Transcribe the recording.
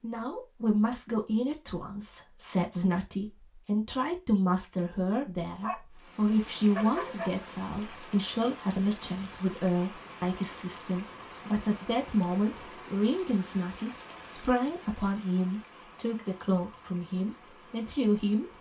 "Now we must go in at once," said Snati, "and try to master her there, for if she once gets out he shall have no chance with her like his sister." But at that moment Ring and Snati sprang upon him, took the cloth from him, and threw him